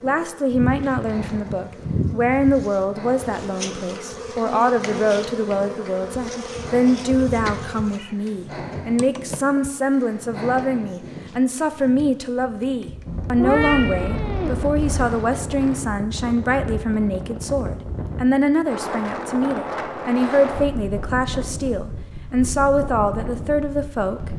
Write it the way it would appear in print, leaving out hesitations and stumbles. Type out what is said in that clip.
Lastly, he might not learn from the book, where in the world was that lone place, or aught of the road to the well at the world's end. Then do thou come with me, and make some semblance of loving me, and suffer me to love thee. On no long way, before he saw the westering sun shine brightly from a naked sword, and then another sprang up to meet it, and he heard faintly the clash of steel, and saw withal that the third of the folk,